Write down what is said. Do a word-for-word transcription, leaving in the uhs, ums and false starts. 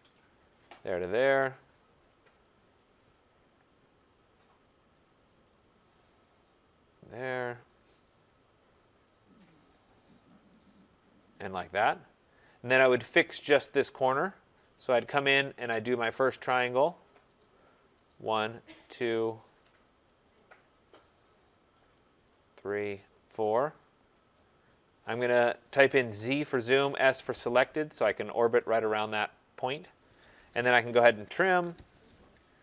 there to there. There. And like that. And then I would fix just this corner. So I'd come in and I'd do my first triangle. One, two, three, four. I'm going to type in Z for zoom, S for selected, so I can orbit right around that point. And then I can go ahead and trim.